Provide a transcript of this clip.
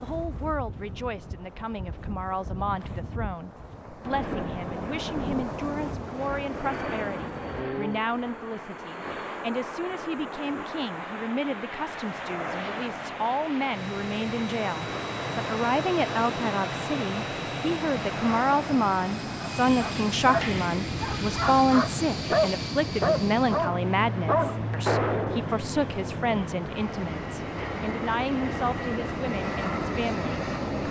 The whole world rejoiced in the coming of Kamar al-Zaman to the throne, blessing him and wishing him endurance, glory and prosperity, renown and felicity; and as soon as he became King he remitted the customs dues and released all men who remained in jail. But arriving at Al Karak city, he heard that Kamar al-Zaman, son of King Shahriman, was fallen sick and afflicted with melancholy madness. He forsook his friends and intimates and denying himself to his women and his family.